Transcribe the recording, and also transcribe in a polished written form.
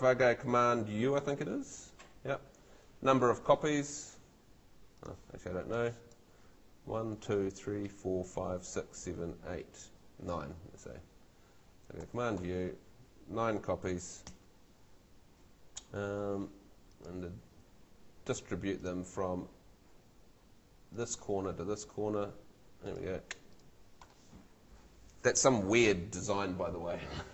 Travago command U, I think it is. Yep. Number of copies. Oh, actually, I don't know. 1, 2, 3, 4, 5, 6, 7, 8, 9. Let's say. So command U, 9 copies, and distribute them from this corner to this corner. There we go. That's some weird design, by the way.